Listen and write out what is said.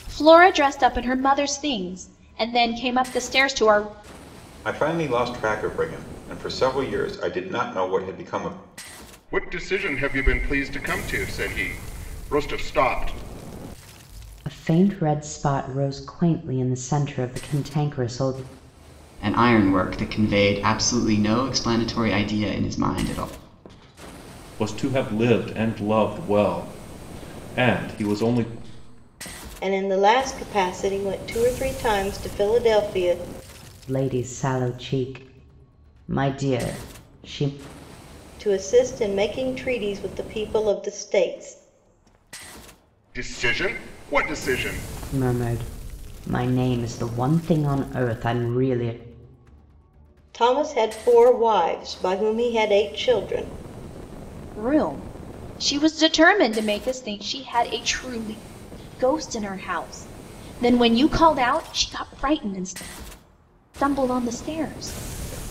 Flora dressed up in her mother's things, and then came up the stairs to our... I finally lost track of Brigham, and for several years I did not know what had become of... What decision have you been pleased to come to, said he. Rostov stopped. A faint red spot rose quaintly in the center of the cantankerous old... An ironwork that conveyed absolutely no explanatory idea in his mind at all. Was to have lived and loved well, and he was only... And in the last capacity went 2 or 3 times to Philadelphia. Lady's sallow cheek. My dear, she... To assist in making treaties with the people of the states. Decision? What decision? Murmured. My name is the one thing on earth I'm really... Thomas had 4 wives, by whom he had 8 children. Room. She was determined to make us think she had a truly ghost in her house. Then when you called out, she got frightened and stumbled on the stairs.